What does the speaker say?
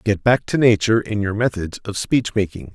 Get back to nature in your methods of speech making.